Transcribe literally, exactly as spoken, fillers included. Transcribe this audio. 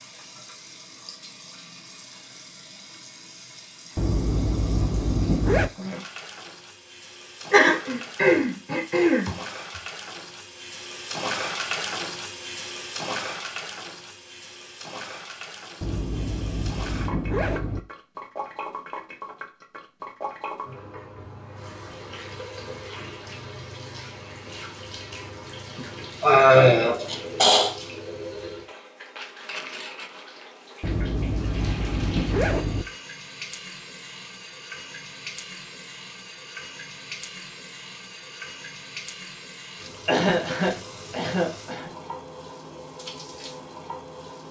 Uh,